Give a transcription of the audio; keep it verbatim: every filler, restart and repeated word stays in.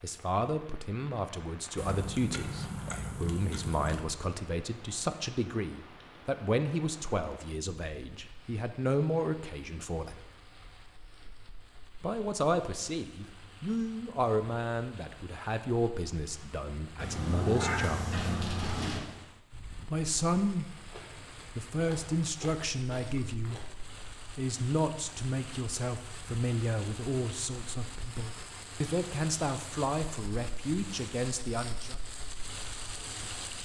His father put him afterwards to other tutors, whom his mind was cultivated to such a degree that when he was twelve years of age, he had no more occasion for them. By what I perceive, you are a man that would have your business done at mother's charge. My son, the first instruction I give you is not to make yourself familiar with all sorts of people. If canst thou fly for refuge against the unjust?